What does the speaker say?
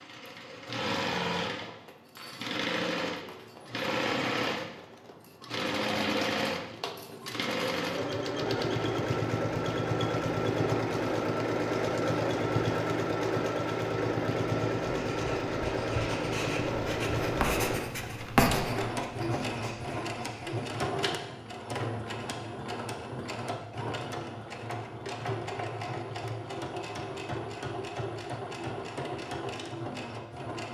(no speech)